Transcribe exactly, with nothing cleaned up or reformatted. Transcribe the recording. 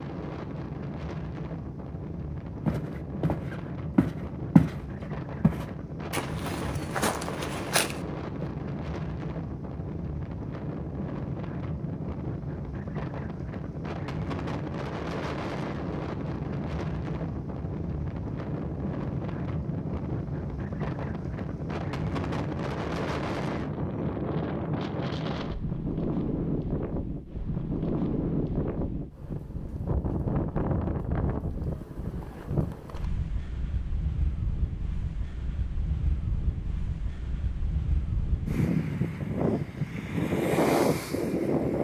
(no speech)